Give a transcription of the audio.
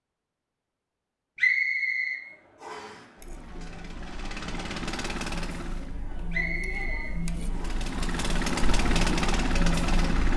(no speech)